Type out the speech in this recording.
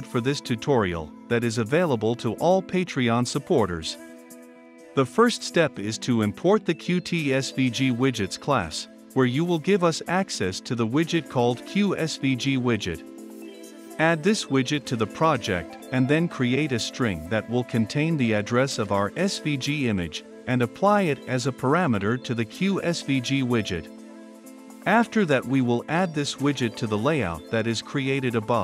script for this tutorial that is available to all Patreon supporters. The first step is to import the Qt-SVG widgets class, where you will give us access to the widget called QSVG widget. Add this widget to the project and then create a string that will contain the address of our SVG image and apply it as a parameter to the QSVG widget. After that, we will add this widget to the layout that is created above.